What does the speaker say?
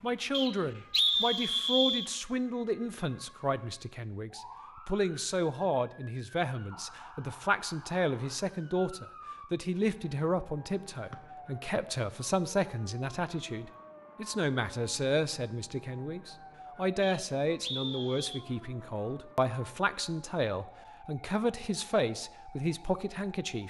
"My children! My defrauded, swindled infants!" cried Mr. Kenwigs, pulling so hard in his vehemence at the flaxen tail of his second daughter that he lifted her up on tiptoe and kept her for some seconds in that attitude. "It's no matter, sir," said Mr. Kenwigs. "I dare say it's none the worse for keeping cold," by her flaxen tail, and covered his face with his pocket handkerchief.